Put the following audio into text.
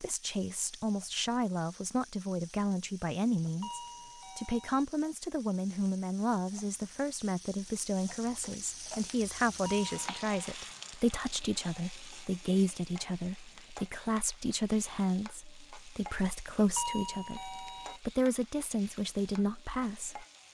This chaste, almost shy love was not devoid of gallantry by any means. To pay compliments to the woman whom a man loves is the first method of bestowing caresses, and he is half audacious who tries it. They touched each other, they gazed at each other, they clasped each other's hands, they pressed close to each other, but there was a distance which they did not pass.